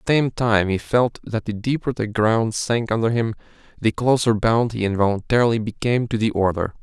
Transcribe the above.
same time, he felt that the deeper the ground sank under him, the closer bound he involuntarily became to the Order.